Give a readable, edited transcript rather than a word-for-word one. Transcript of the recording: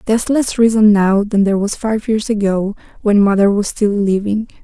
There's less reason now than there was 5 years ago when Mother was still living.